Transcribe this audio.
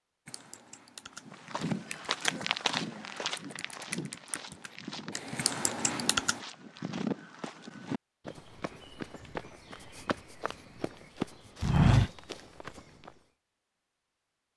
(no speech)